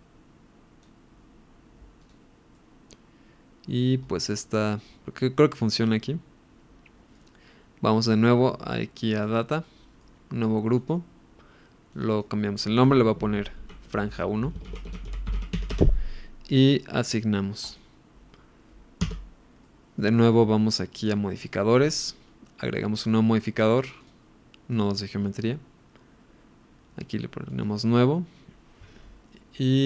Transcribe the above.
Y pues esta, creo que funciona aquí. Vamos de nuevo aquí a data, nuevo grupo. Lo cambiamos el nombre, le voy a poner franja 1. Y asignamos. De nuevo vamos aquí a modificadores. Agregamos un nuevo modificador, nodos de geometría. Aquí le ponemos nuevo. Y